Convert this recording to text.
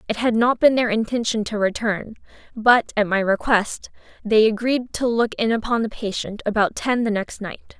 It had not been their intention to return, but, at my request, they agreed to look in upon the patient about 10 the next night.